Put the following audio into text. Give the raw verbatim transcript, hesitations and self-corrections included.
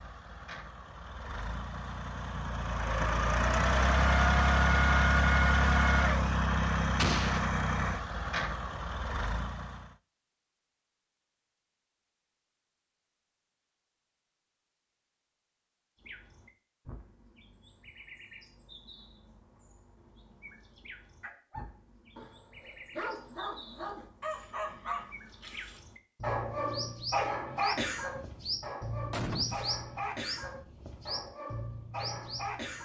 (no speech)